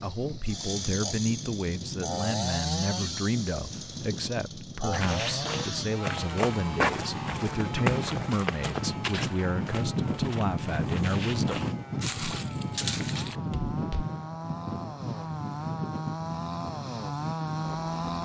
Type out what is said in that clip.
A whole people there beneath the waves that landmen never dreamed of, except, perhaps, the sailors of olden days, with their tales of mermaids, which we are accustomed to laugh at in our wisdom.